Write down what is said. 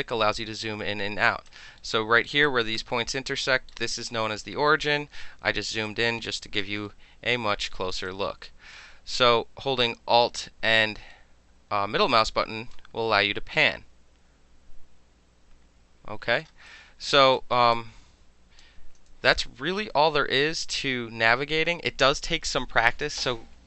allows you to zoom in and out. So right here where these points intersect, this is known as the origin. I just zoomed in just to give you a much closer look. So holding Alt and middle mouse button will allow you to pan. Okay, so that's really all there is to navigating. It does take some practice, so